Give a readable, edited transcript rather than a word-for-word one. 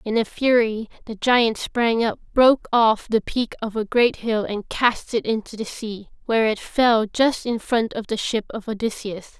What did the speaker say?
In a fury, the giant sprang up, broke off the peak of a great hill and cast it into the sea, where it fell just in front of the ship of Odysseus.